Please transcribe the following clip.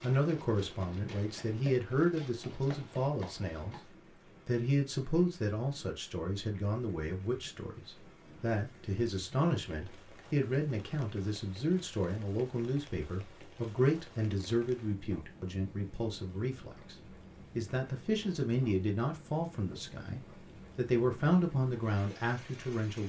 Another correspondent writes that he had heard of the supposed fall of snails, that he had supposed that all such stories had gone the way of witch stories, that, to his astonishment, he had read an account of this absurd story in a local newspaper of great and deserved repute, repulsive reflex, is that the fishes of India did not fall from the sky, that they were found upon the ground after torrential